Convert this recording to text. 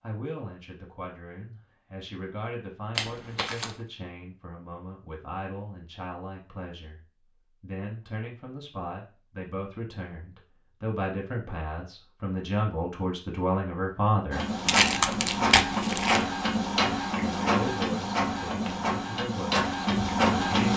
"I will," answered the quadroon, as she regarded the fine workmanship of the chain for a moment with idle and childlike pleasure. Then, turning from the spot, they both returned, though by different paths, from the jungle towards the dwelling of her father. In a low voice they said good night to their brother, and beginning